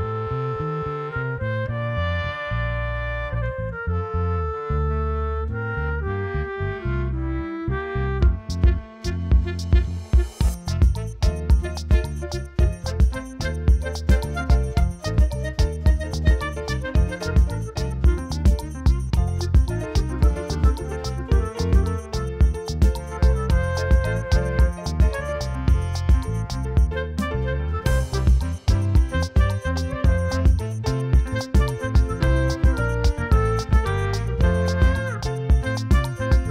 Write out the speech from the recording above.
(no speech)